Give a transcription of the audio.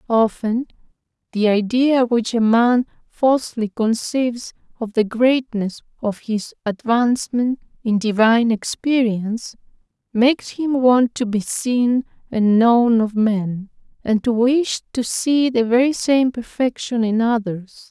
Often, the idea which a man falsely conceives of the greatness of his advancement in divine experience makes him want to be seen and known of men, and to wish to see the very same perfection in others.